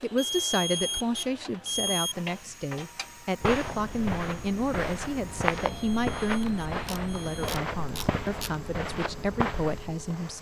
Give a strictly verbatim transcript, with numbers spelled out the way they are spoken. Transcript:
It was decided that Planchet should set out the next day at eight o'clock in the morning in order, as he had said, that he might during the night learn the letter by heart of confidence which every poet has in himself.